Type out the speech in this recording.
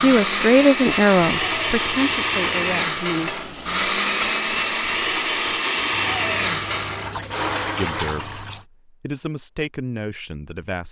He was straight as an arrow, pretentiously erect. He observed, "It is a mistaken notion that a vast